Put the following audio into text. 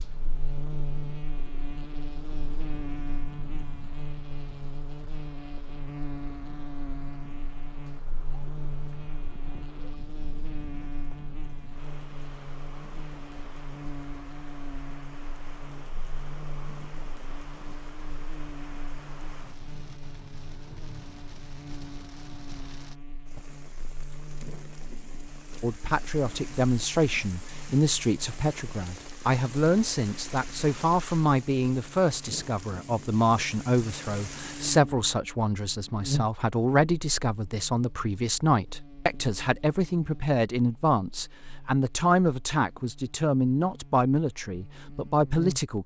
Or patriotic demonstration in the streets of Petrograd. I have learned since that so far from my being the first discoverer of the Martian overthrow, several such wanderers as myself had already discovered this on the previous night. Inspectors had everything prepared in advance, and the time of attack was determined not by military but by political